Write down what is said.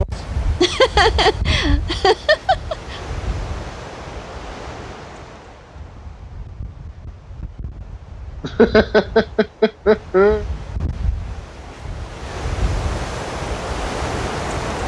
(no speech)